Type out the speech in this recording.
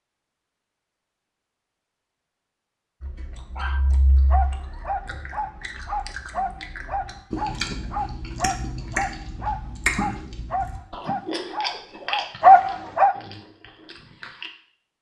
(no speech)